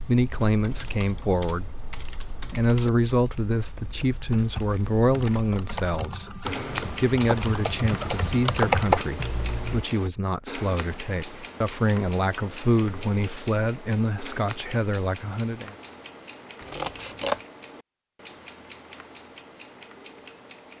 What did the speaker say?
Many claimants came forward, and as a result of this the chieftains were embroiled among themselves, giving Edward a chance to seize their country, which he was not slow to take. Suffering and lack of food when he fled in the Scotch heather like a hunted animal.